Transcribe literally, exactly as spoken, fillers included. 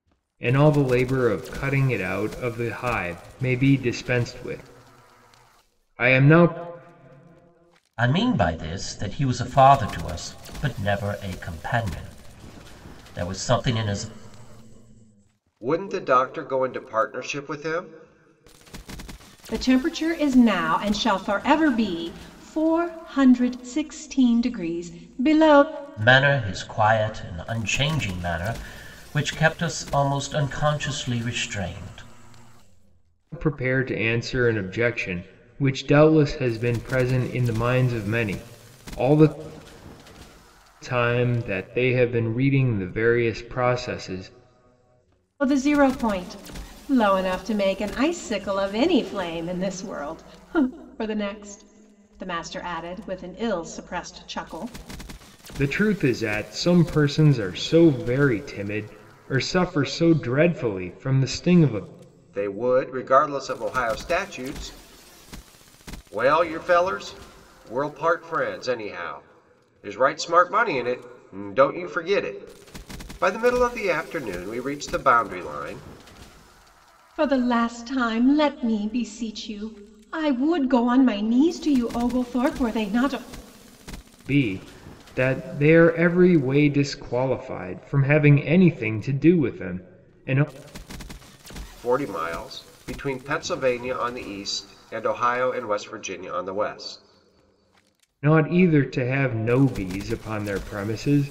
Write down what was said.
and all the labor of cutting it out of the hive may be dispensed with. I am now... I mean by this that he was a father to us, but never a companion. There was something in his... Wouldn't the doctor go into partnership with him? The temperature is now, and shall forever be, four hundred sixteen degrees below... Manner, his quiet and unchanging manner, which kept us almost unconsciously restrained. Prepared to answer an objection, which doubtless has been present in the minds of many, all the time that they have been reading the various processes. The zero point, low enough to make an icicle of any flame in this world, or the next, the master added with an ill-suppressed chuckle. The truth is that some persons are so very timid, or suffer so dreadfully from the sting of a... They would, regardless of Ohio statutes. Well, you fellers, we'll part friends anyhow. There's right smart money in it, and don't you forget it. By the middle of the afternoon, we reached the boundary line. For the last time, let me beseech you. I would go on my knees to you, Oglethorpe, were they not a... B. That they are every way disqualified from having anything to do with them, and... Forty miles, between Pennsylvania on the east and Ohio and West Virginia on the west. Not either to have no bees upon their premises,